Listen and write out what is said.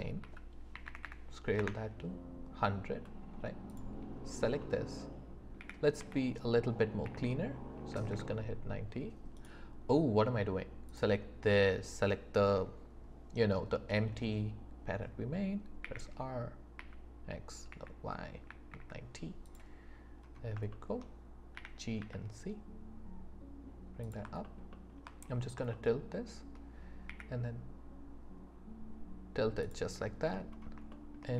name, scale that to 100, right? Select this. Let's be a little bit more cleaner. So I'm just gonna hit 90. Oh, what am I doing? Select this, select the, you know, the empty parent we made. Press R, X, no, Y, 90. There we go. G and C. Bring that up. I'm just gonna tilt this and then tilt it just like that and